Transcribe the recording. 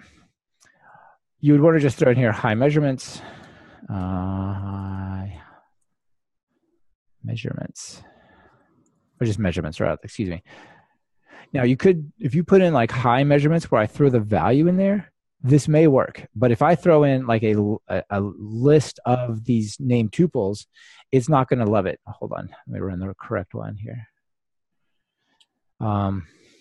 You would want to just throw in here high measurements. Measurements. Or just measurements, right? Excuse me. Now you could, if you put in like high measurements where I throw the value in there, this may work. But if I throw in like a list of these named tuples, it's not going to love it. Hold on. Let me run the correct one here.